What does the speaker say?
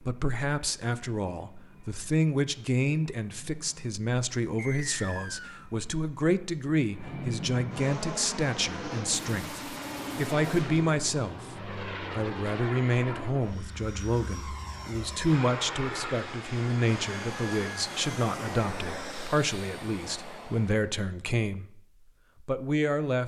But perhaps, after all, the thing which gained and fixed his mastery over his fellows was to a great degree his gigantic stature and strength. If I could be myself, I would rather remain at home with Judge Logan. It was too much to expect of human nature that the Whigs should not adopt it, partially at least, when their turn came. But we are left